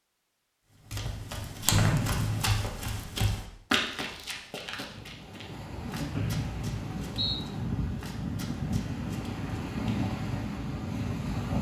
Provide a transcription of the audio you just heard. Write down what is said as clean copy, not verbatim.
(no speech)